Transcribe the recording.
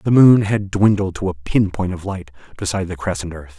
The moon had dwindled to a pinpoint of light beside the crescent Earth.